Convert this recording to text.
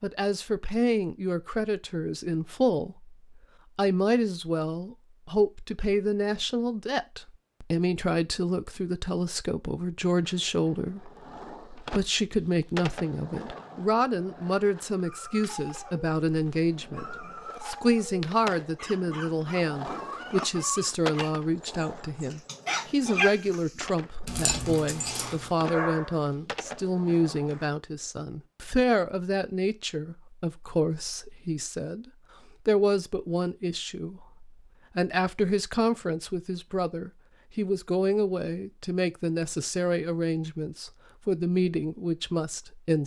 But as for paying your creditors in full, I might as well hope to pay the national debt. Emmy tried to look through the telescope over George's shoulder, but she could make nothing of it. Rawdon muttered some excuses about an engagement, squeezing hard the timid little hand which his sister-in-law reached out to him. He's a regular trump, that boy, the father went on, still musing about his son. Fair of that nature, of course, he said. There was but one issue, and after his conference with his brother, he was going away to make the necessary arrangements for the meeting which must ensue.